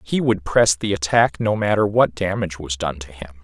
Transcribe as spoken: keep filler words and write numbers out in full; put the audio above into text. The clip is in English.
He would press the attack no matter what damage was done to him.